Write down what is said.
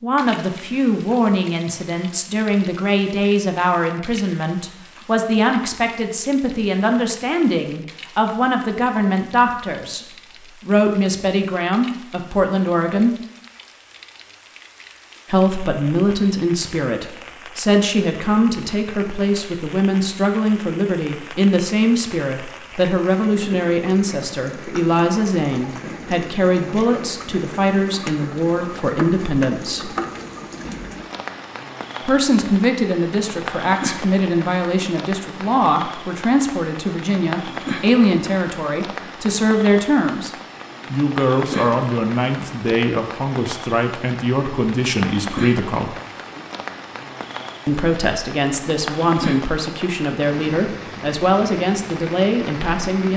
One of the few warning incidents during the grey days of our imprisonment was the unexpected sympathy and understanding of one of the government doctors, wrote Miss Betty Graham of Portland, Oregon. Health but militant in spirit, said she had come to take her place with the women struggling for liberty in the same spirit that her revolutionary ancestor, Eliza Zane, had carried bullets to the fighters in the War for Independence. Persons convicted in the district for acts committed in violation of district law were transported to Virginia, alien territory, to serve their terms. You girls are on your 9th day of hunger strike and your condition is critical. In protest against this wanton persecution of their leader, as well as against the delay in passing the